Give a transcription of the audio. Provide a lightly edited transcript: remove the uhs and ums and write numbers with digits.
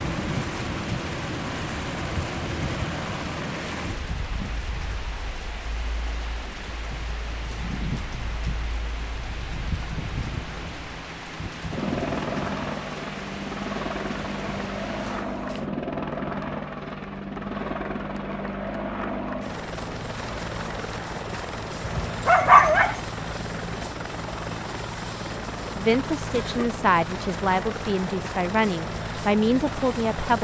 Vince a stitch in the side which is liable to be induced by running, by means of holding a pebble